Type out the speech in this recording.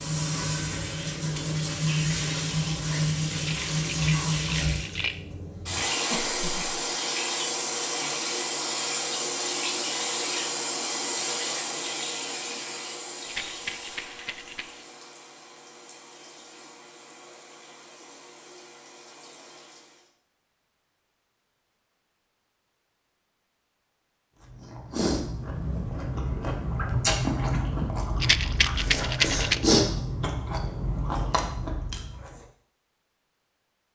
(no speech)